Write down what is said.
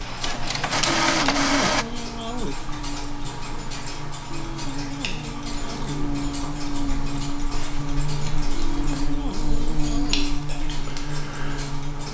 (no speech)